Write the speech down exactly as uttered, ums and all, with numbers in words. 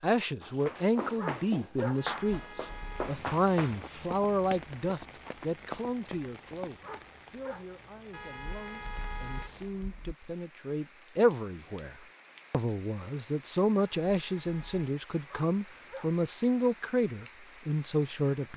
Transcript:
Ashes were ankle-deep in the streets, a fine, flour-like dust that clung to your clothes, filled your eyes and lungs, and seemed to penetrate everywhere. The marvel was that so much ashes and cinders could come from a single crater in so short a